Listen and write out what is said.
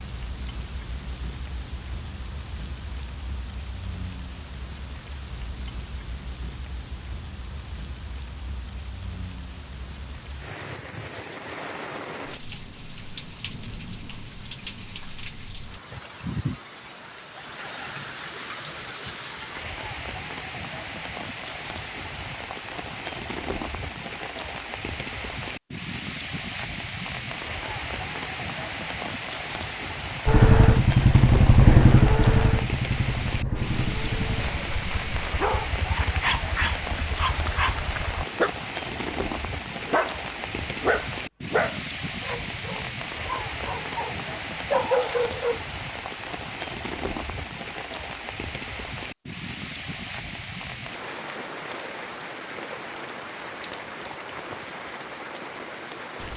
(no speech)